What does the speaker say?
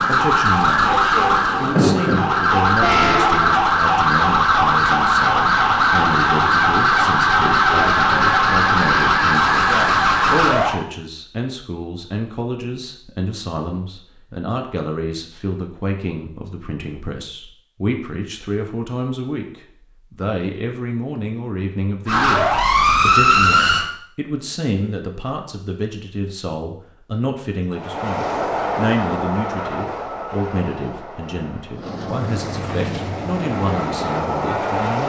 Objection 1. It would seem that there are no corresponding hydrodynamic powers in the soul, namely vegetative, sensitive, vegetative, locomotive, mental. All our churches and schools and colleges and asylums and art galleries feel the quaking of the printing press. We preach 3 or 4 times a week. They every morning or evening of the year. Objection 1. It would seem that the parts of the vegetative soul are not fittingly described, namely the nutritive, augmentative and generative. One has its effect, not in one unseen body, but in another.